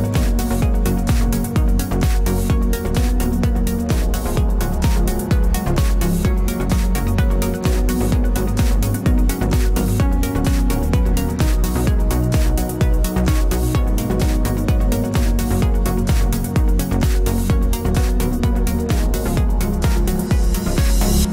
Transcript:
(no speech)